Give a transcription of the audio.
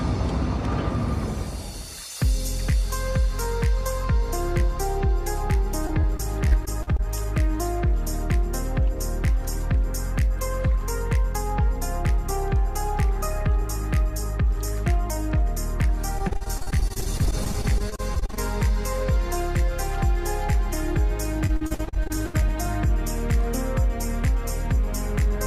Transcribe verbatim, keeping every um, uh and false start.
(no speech)